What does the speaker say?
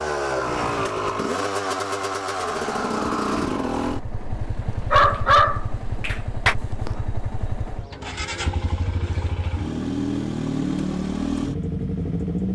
(no speech)